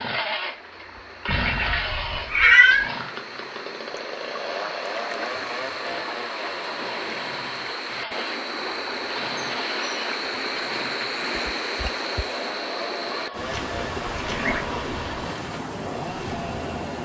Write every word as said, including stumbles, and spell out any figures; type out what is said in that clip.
(no speech)